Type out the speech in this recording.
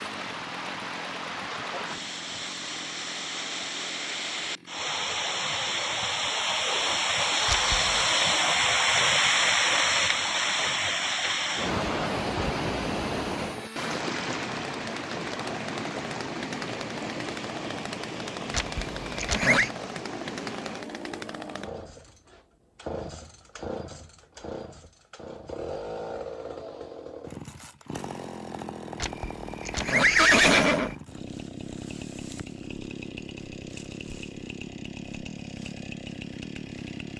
(no speech)